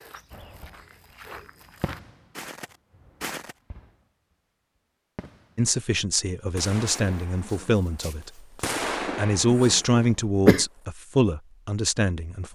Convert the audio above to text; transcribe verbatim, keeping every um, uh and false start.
Insufficiency of his understanding and fulfillment of it, and is always striving towards a fuller understanding and